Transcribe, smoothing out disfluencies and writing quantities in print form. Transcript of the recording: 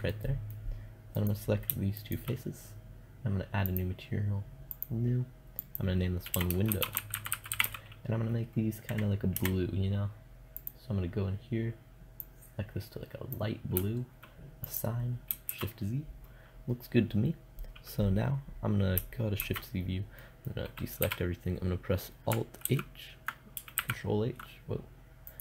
right there. Then I'm going to select these two faces. I'm going to add a new material, new. I'm going to name this one window. And I'm going to make these kind of like a blue, you know? So I'm going to go in here, select this to like a light blue, assign, Shift Z. Looks good to me. So now I'm going to go to Shift Z view. I'm going to deselect everything. I'm going to press Alt H, Control H, whoa.